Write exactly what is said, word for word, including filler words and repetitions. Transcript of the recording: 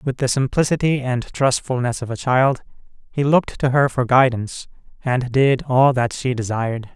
With the simplicity and trustfulness of a child, he looked to her for guidance, and did all that she desired.